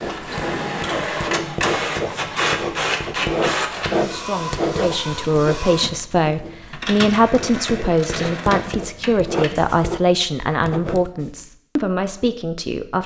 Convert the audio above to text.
Strong temptation to a rapacious foe, and the inhabitants reposed in the fancied security of their isolation and unimportance. "Whom am I speaking to?"